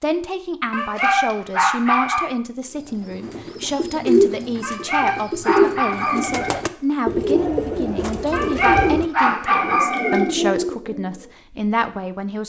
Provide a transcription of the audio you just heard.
Then taking Anne by the shoulders, she marched her into the sitting room, shoved her into the easy chair opposite her own, and said, "Now begin at the beginning, and don't leave out any details." And show its crookedness in that way when he was